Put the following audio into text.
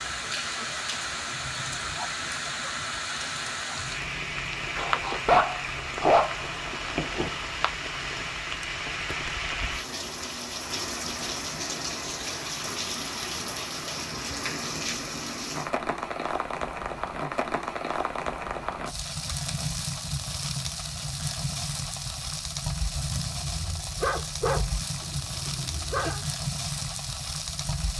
(no speech)